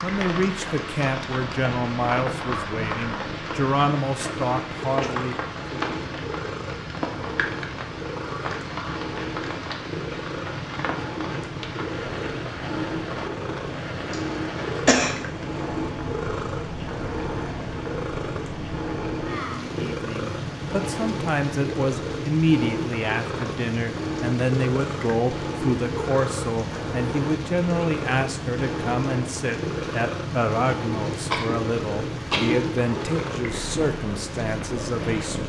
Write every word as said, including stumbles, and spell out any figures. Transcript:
When they reached the camp where General Miles was waiting, Geronimo stalked haughtily. But sometimes it was immediately after dinner, and then they would go through the Corso, and he would generally ask her to come and sit at Paragnos for a little. The advantageous circumstances of a